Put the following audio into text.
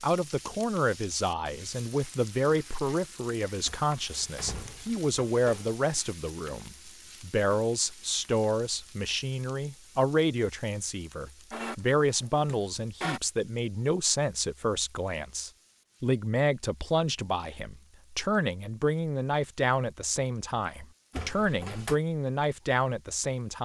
Out of the corner of his eyes, and with the very periphery of his consciousness, he was aware of the rest of the room. Barrels, stores, machinery, a radio transceiver, various bundles and heaps that made no sense at first glance. Ligmagta plunged by him, turning and bringing the knife down at the same time.